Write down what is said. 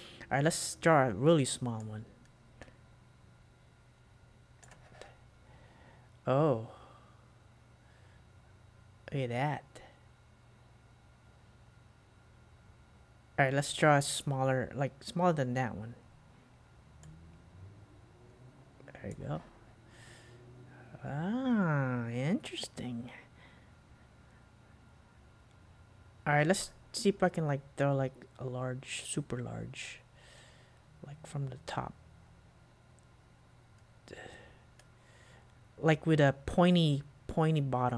Alright, let's draw a really small one. Oh. Look at that. Alright, let's draw a smaller, like smaller than that one. There you go. Ah, interesting. Alright, let's see if I can like throw like a large, super large, like from the top. Like with a pointy bottom.